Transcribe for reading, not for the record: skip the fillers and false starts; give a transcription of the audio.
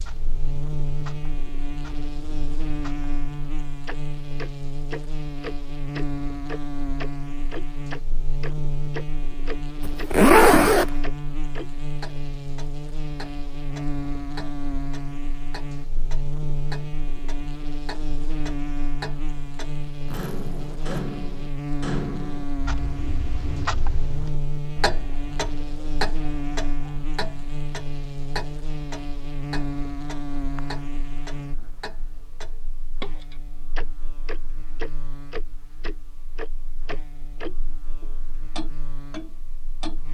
(no speech)